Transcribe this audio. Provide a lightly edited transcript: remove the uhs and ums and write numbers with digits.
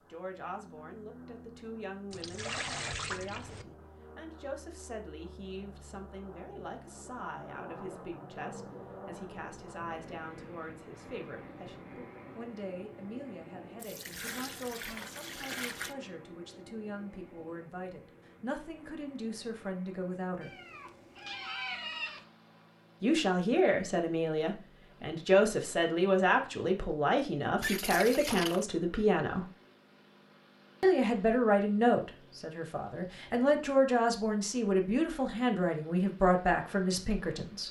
George Osborne looked at the two young women with curiosity, and Joseph Sedley heaved something very like a sigh out of his big chest as he cast his eyes down towards his favorite hessian book. One day, Amelia had a headache and could not go upon some party of pleasure to which the two young people were invited. Nothing could induce her friend to go without her. "You shall hear," said Amelia, and Joseph Sedley was actually polite enough to carry the candles to the piano. "Amelia had better write a note," said her father, "and let George Osborne see what a beautiful handwriting we have brought back from Miss Pinkerton's."